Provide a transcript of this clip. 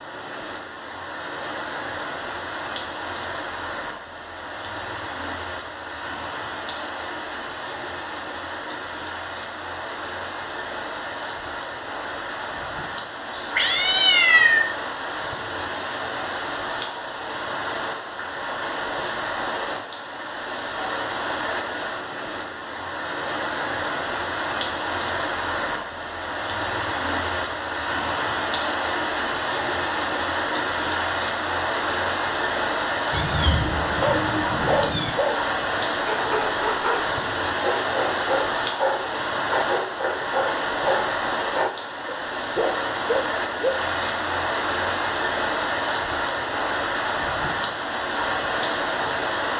(no speech)